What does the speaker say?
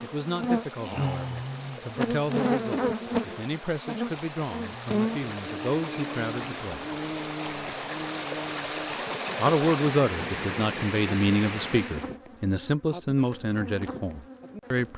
It was not difficult, however, to foretell the result, if any presage could be drawn from the feelings of those who crowded the place. Not a word was uttered that did not convey the meaning of the speaker in the simplest and most energetic form.